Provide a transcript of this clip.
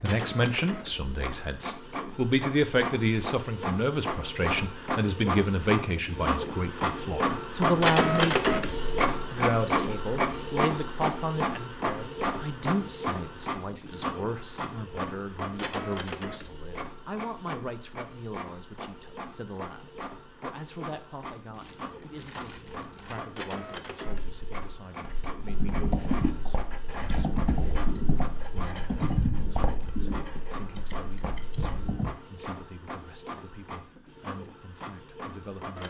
The next mention, some days hence, will be to the effect that he is suffering from nervous prostration and has been given a vacation by his grateful flock. So the lad made haste, drew out a table, laid the cloth on it, and said, I don't say this life is worse or better than the other we used to live. I want my rights for that meal of ours which you took, said the lad. For as for that cloth I got, it isn't worth it. The crack of the rifle of the soldier sitting beside me made me go into a daze. I was so troubled. Alone in bed, I was hopeless, sinking slowly into a swoon in sympathy with the rest of the people, and, in fact, for developing their